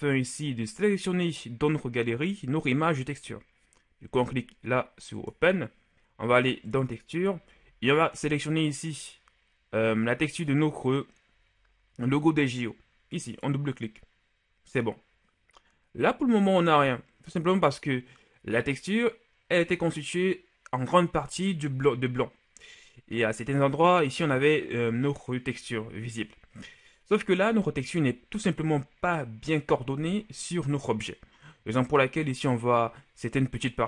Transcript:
afin ici de sélectionner dans notre galerie notre image de texture. Du coup, on clique là sur Open. On va aller dans Texture et on va sélectionner ici la texture de notre logo des JO. Ici, on double-clique. C'est bon. Là, pour le moment, on n'a rien. Tout simplement parce que la texture a été constituée en grande partie de blanc. Et à certains endroits, ici, on avait notre texture visible. Sauf que là, notre texture n'est tout simplement pas bien coordonnée sur notre objet. Raison pour laquelle ici, on voit certaines petites parties